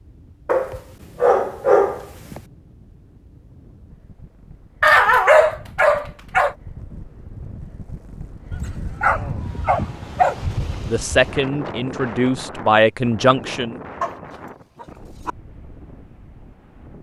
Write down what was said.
The second introduced by a conjunction